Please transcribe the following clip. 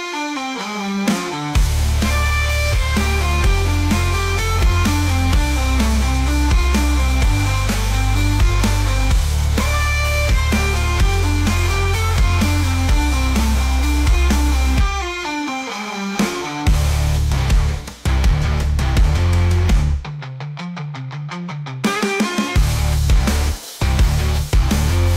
(no speech)